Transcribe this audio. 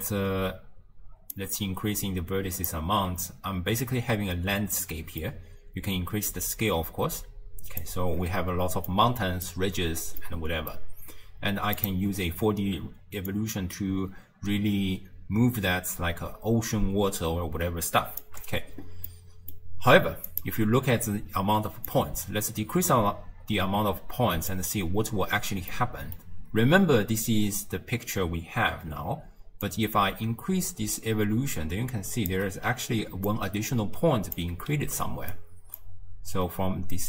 let's increasing the vertices amount. I'm basically having a landscape here. You can increase the scale, of course. Okay, so we have a lot of mountains, ridges, and whatever. And I can use a 4D evolution to really move that like ocean water or whatever stuff. Okay. However, if you look at the amount of points, let's decrease the amount of points and see what will actually happen. Remember, this is the picture we have now. But if I increase this evolution, then you can see there is actually one additional point being created somewhere. So from this